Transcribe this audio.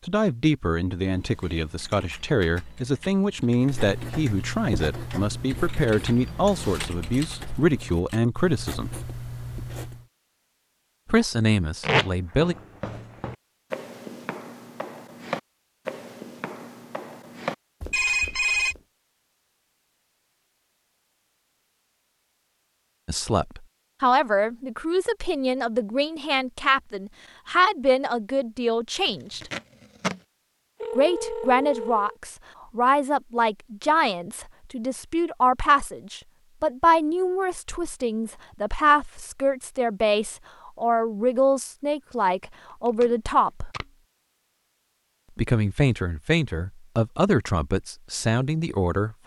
To dive deeper into the antiquity of the Scottish Terrier is a thing which means that he who tries it must be prepared to meet all sorts of abuse, ridicule, and criticism. Chris and Amos lay belly... slept. However, the crew's opinion of the Green Hand captain had been a good deal changed. Great granite rocks rise up like giants to dispute our passage, but by numerous twistings the path skirts their base or wriggles snake-like over the top. Becoming fainter and fainter of other trumpets sounding the order